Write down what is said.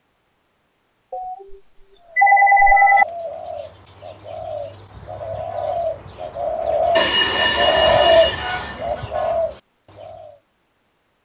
(no speech)